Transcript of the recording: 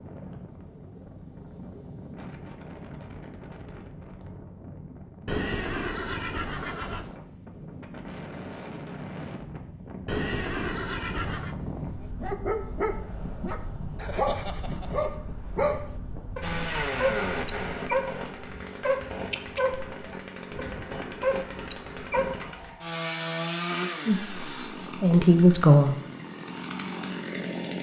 And he was gone.